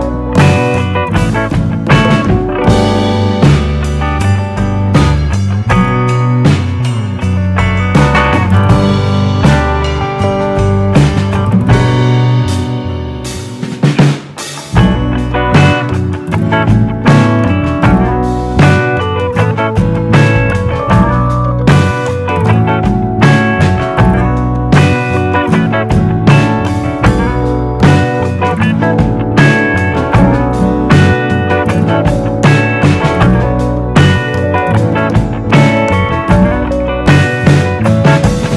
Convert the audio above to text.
(no speech)